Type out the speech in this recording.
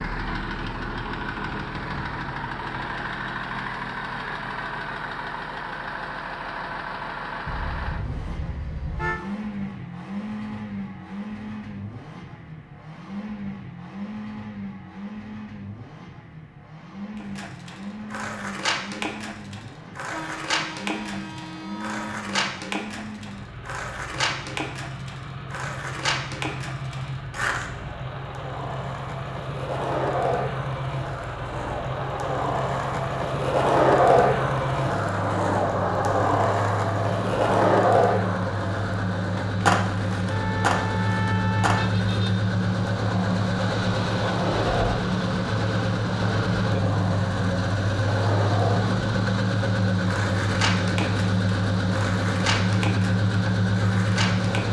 (no speech)